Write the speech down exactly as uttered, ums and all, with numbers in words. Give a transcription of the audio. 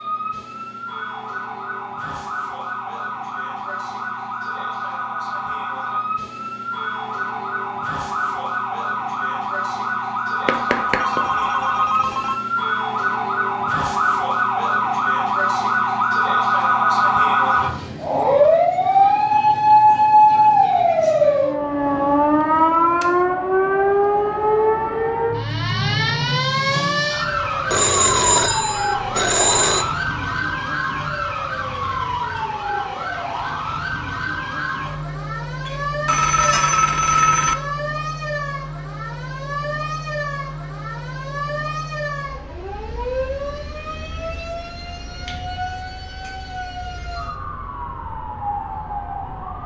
Well, really impressive. Today's panelists have handled it. Well, really impressive. Today's panelists have handled it. Well, really impressive. Today's panelists have handled it.